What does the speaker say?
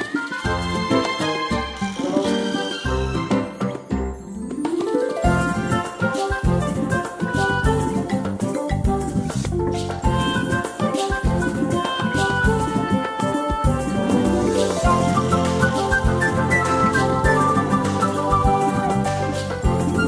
(no speech)